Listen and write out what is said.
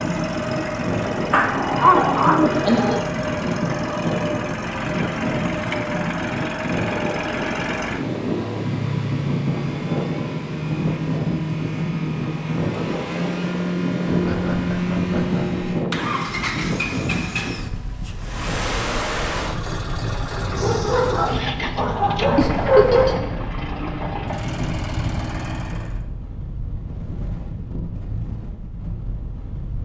And